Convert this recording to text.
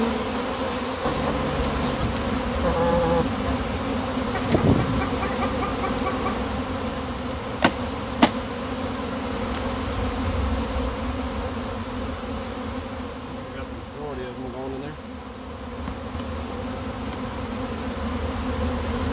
Majority of them going in there.